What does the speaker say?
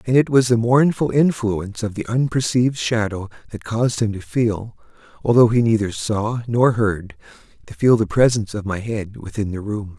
and it was the mournful influence of the unperceived shadow that caused him to feel, although he neither saw nor heard, to feel the presence of my head within the room.